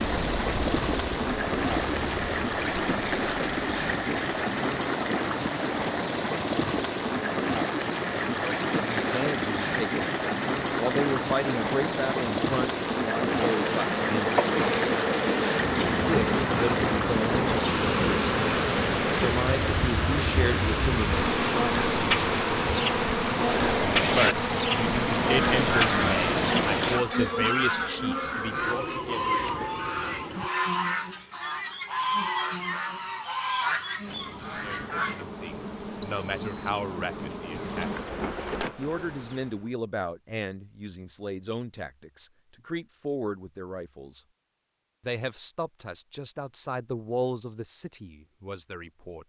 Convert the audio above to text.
While they were fighting a great battle in front, Slavko sought to ambush. Dick, noticing the interest in the serious case, surmised that he shared the opinion of his children. First, using the dead emperor's name, I caused the various chiefs to be brought together. No matter how rapid the attack. He ordered his men to wheel about and, using Slade's own tactics, to creep forward with their rifles. They have stopped us just outside the walls of the city, was the report.